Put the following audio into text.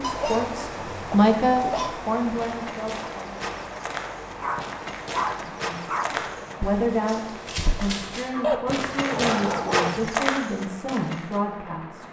quartz, mica, hornblende, feldspar, weathered out, and strewn closely in loosely, this one had been sewn broadcast